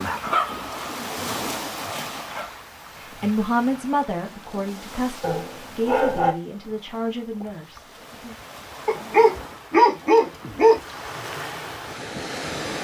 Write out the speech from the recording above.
And Muhammad's mother, according to custom, gave the baby into the charge of a nurse.